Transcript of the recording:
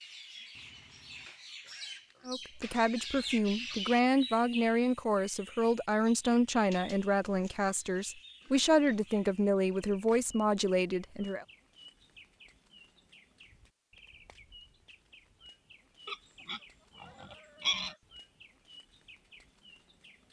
The Cabbage Perfume, the grand Wagnerian chorus of hurled ironstone china and rattling casters. We shuddered to think of Millie with her voice modulated and her...